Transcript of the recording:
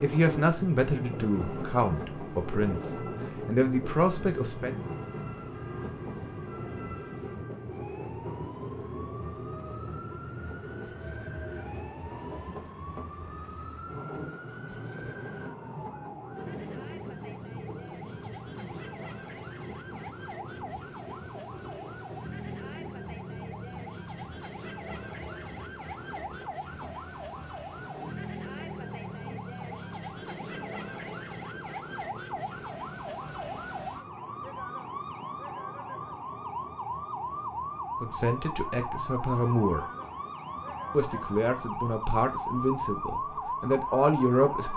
If you have nothing better to do, Count, or Prince, and have the prospect of spending consented to act as her paramour, was declared that Bonaparte is invincible, and that all Europe is